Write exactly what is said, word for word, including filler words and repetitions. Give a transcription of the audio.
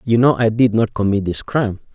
You know I did not commit this crime.